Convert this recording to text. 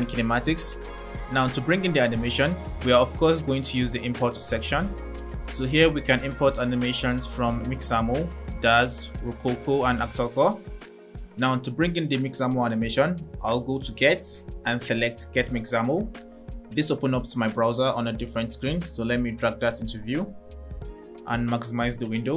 kinematics. Now to bring in the animation, we are of course going to use the import section. So here we can import animations from Mixamo, Daz, Rokoko and Actorcore. Now to bring in the Mixamo animation, I'll go to Get and select Get Mixamo. This opens up my browser on a different screen, so let me drag that into view and maximize the window.